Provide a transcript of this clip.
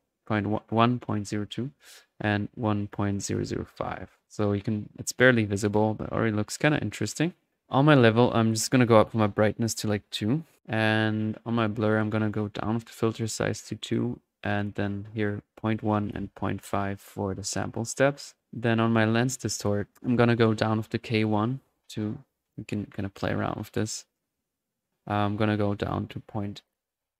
1.02 and 1.005. So it's barely visible, but already looks kind of interesting. On my level, I'm just going to go up my brightness to like 2. And on my blur, I'm going to go down with the filter size to 2. And then here 0.1 and 0.5 for the sample steps. Then on my lens distort, I'm going to go down with the K1 to, you can kind of play around with this. I'm going to go down to 0.8